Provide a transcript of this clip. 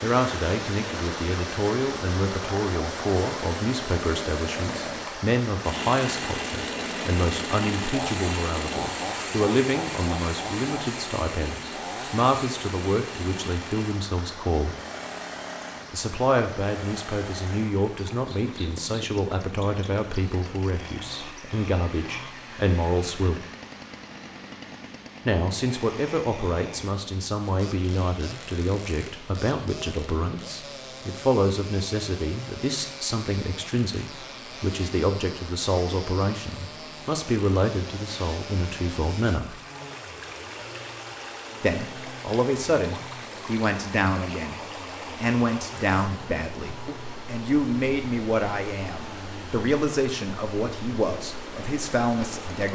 There are today, connected with the editorial and reportorial fore of newspaper establishments, men of the highest culture and most unimpeachable morality, who are living on the most limited stipends, martyrs to the work to which they feel themselves called. The supply of bad newspapers in New York does not meet the insatiable appetite of our people for refuse, and garbage, and moral swill. Now, since whatever operates must in some way be united to the object about which it operates, it follows of necessity that this something extrinsic, which is the object of the soul's operation, must be related to the soul in a twofold manner. Then, all of a sudden, he went down again, and went down badly. And you made me what I am. The realization of what he was, of his foulness and degradation,